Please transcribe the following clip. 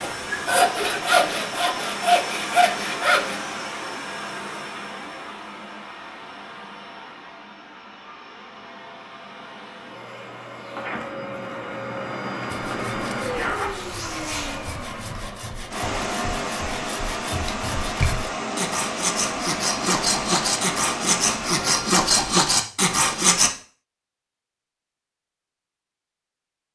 (no speech)